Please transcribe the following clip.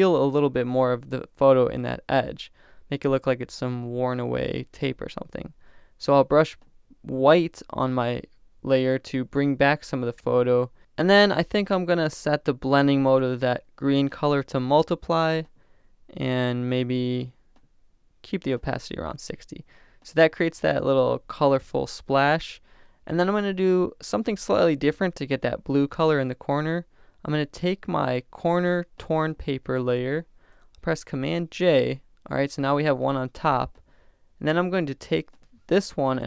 feel a little bit more of the photo in that edge. Make it look like it's some worn away tape or something. So I'll brush white on my layer to bring back some of the photo. And then I think I'm going to set the blending mode of that green color to multiply and maybe keep the opacity around 60. So that creates that little colorful splash. And then I'm going to do something slightly different to get that blue color in the corner. I'm going to take my corner torn paper layer, press Command J. Alright, so now we have one on top. And then I'm going to take this one